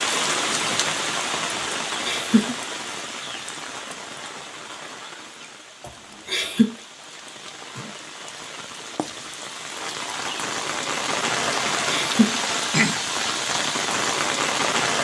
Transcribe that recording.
(no speech)